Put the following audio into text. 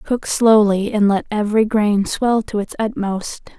Cook slowly and let every grain swell to its utmost.